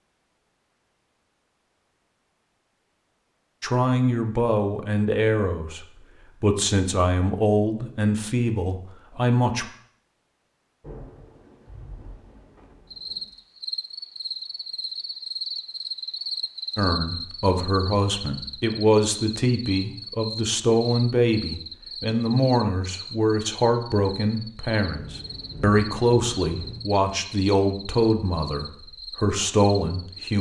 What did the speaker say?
trying your bow and arrows. But since I am old and feeble, I much of her husband. It was the teepee of the stolen baby, and the mourners were its heartbroken parents. Very closely watched the old toad mother, her stolen human